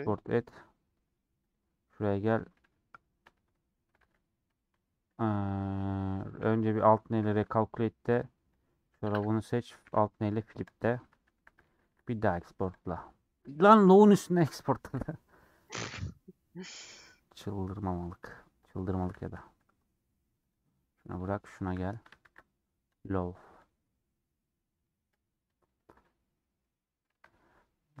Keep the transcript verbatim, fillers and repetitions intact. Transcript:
Export et. Şuraya gel. Ee, önce bir alt neyle recalculate'de. Sonra bunu seç. Alt neyle flip'te. Bir daha exportla. Lan low'un üstüne exportla. Çıldırmamalık. Çıldırmalık ya da. Şuna bırak. Şuna gel. Low.